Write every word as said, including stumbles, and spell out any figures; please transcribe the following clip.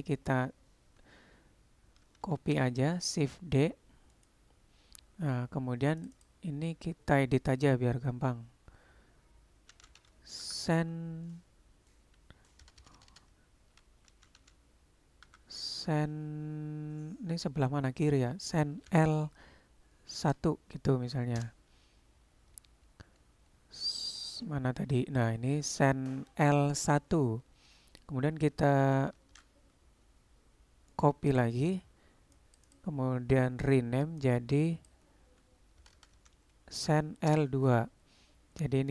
kita copy aja, shift D. Nah, kemudian ini kita edit aja biar gampang. Send send ini sebelah mana, kiri ya, send L satu gitu misalnya. Mana tadi? Nah, ini send L satu. Kemudian kita copy lagi, kemudian rename jadi send L dua. Jadi ini